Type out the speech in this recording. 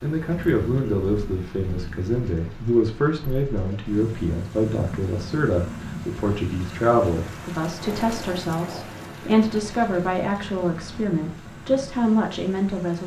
In the country of Lunda lives the famous Cazimbe, who was first made known to Europeans by Dr. Lacerda, the Portuguese traveler. Of us to test ourselves and to discover by actual experiment just how much a mental resolution